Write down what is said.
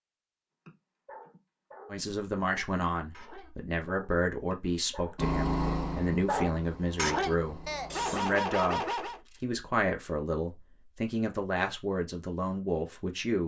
the noises of the marsh went on, but never a bird or beast spoke to him, and the new feeling of misery grew. When Red Dog, he was quiet for a little, thinking of the last words of the Lone Wolf which you,